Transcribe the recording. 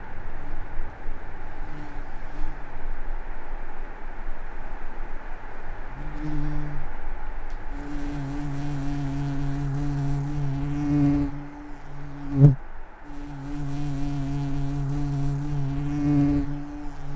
(no speech)